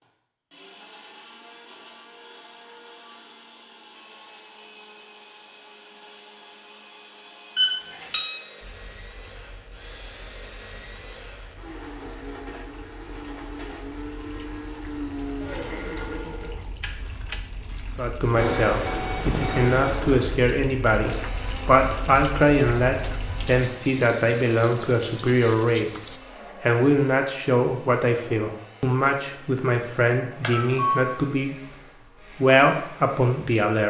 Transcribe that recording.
Thought to myself, it is enough to scare anybody, but I'll try and let them see that I belong to a superior race, and will not show what I feel. Too much with my friend Jimmy not to be well upon the alert.